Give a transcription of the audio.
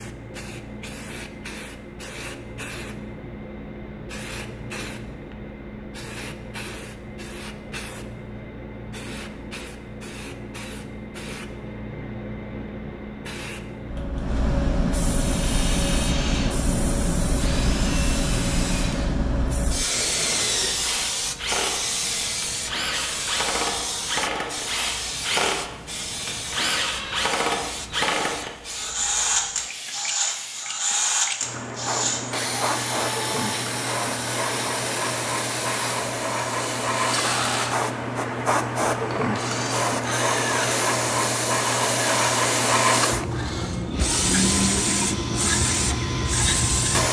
(no speech)